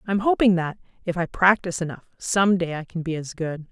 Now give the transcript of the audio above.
I'm hoping that, if I practice enough, someday I can be as good.